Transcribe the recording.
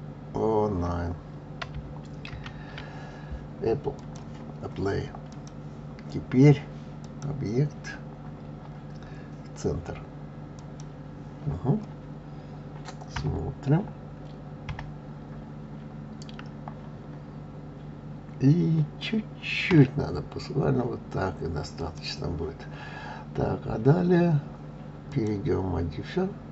Oh nein. Apple. Apply. Теперь объект центр. Угу. Смотрим. И чуть-чуть надо, буквально вот так и достаточно будет. Так, а далее перейдем в Modifier.